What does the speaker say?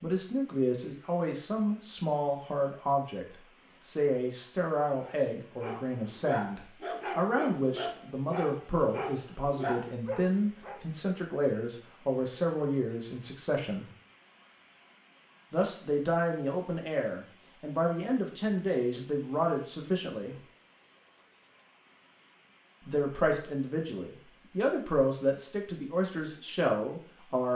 but its nucleus is always some small, hard object, say a sterile egg or a grain of sand, around which the mother-of-pearl is deposited in thin, concentric layers over several years in succession. Thus they die in the open air, and by the end of 10 days they've rotted sufficiently. They're priced individually. The other pearls that stick to the oyster's shell are